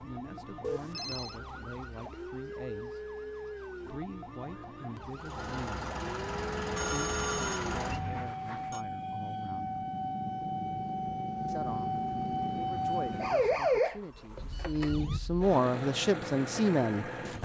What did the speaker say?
In a nest of orange velvet lay like 3 eggs, 3 white and vivid wings, each with wild air and fire all round. Set off, overjoyed at this opportunity to see some more of the ships and seamen,